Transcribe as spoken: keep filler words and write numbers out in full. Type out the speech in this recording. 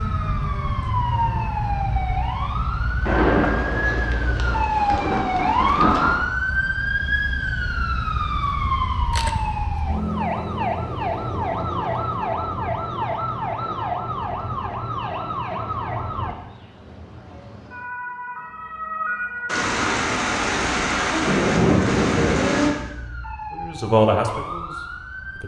Of all the hospitals,